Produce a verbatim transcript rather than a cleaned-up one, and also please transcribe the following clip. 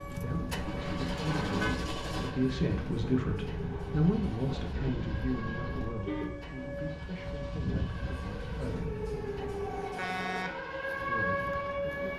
The ascent was different, and when the monster came to view in the upper world, it would be special for that.